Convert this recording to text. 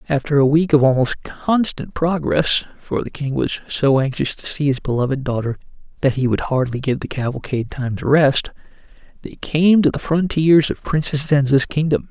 After a week of almost constant progress, for the king was so anxious to see his beloved daughter that he would hardly give the cavalcade time to rest, they came to the frontiers of Princess Zenza's kingdom.